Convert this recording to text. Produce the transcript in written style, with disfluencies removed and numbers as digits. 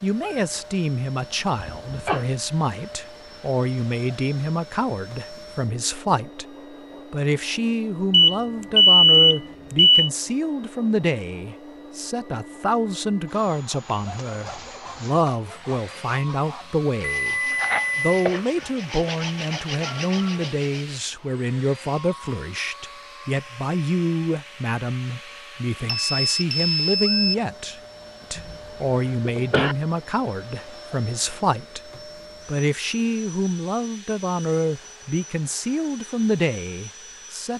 You may esteem him a child for his might, or you may deem him a coward from his flight. But if she whom love doth honor be concealed from the day, set 1,000 guards upon her, love will find out the way. Though later born and to have known the days wherein your father flourished, yet by you, madam, methinks I see him living yet. Or you may deem him a coward from his flight. But if she whom love doth honor be concealed from the day, set